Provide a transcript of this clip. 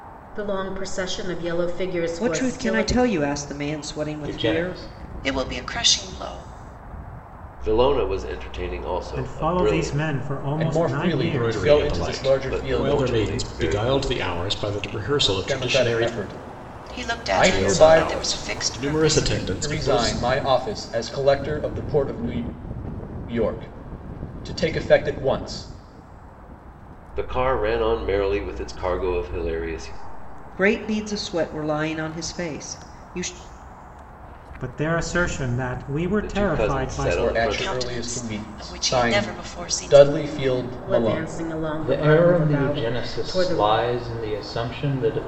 The long procession of yellow figures. What truth can I tell you? Asked the man, sweating with fear. It will be a crushing blow. Vilona was entertaining also. And follow these men for almost 9 years. Go into this larger field. Elder maidens beguiled the hours by the rehearsal of traditionary effort. He looked at it and saw that there was a fixed numerous attendants resign my office as collector of the Port of New York, to take effect at once. The car ran on merrily with its cargo of hilarious. Great beads of sweat were lying on his face. But their assertion that we were terrified by or at the earliest convenience. Which he had never before seen. Dudley Field Malone. The error of the eugenicists lies in the assumption that if